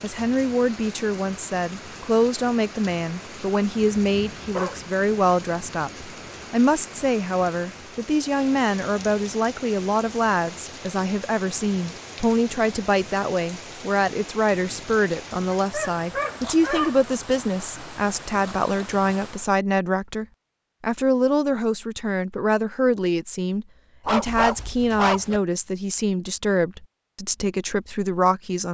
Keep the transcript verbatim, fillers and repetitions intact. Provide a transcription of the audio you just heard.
As Henry Ward Beecher once said, clothes don't make the man, but when he is made he looks very well dressed up. I must say, however, that these young men are about as likely a lot of lads as I have ever seen. The pony tried to bite that way, whereat its rider spurred it on the left side. "What do you think about this business?" asked Tad Butler, drawing up beside Ned Rector. After a little their host returned, but rather hurriedly it seemed, and Tad's keen eyes noticed that he seemed disturbed. To take a trip through the Rockies on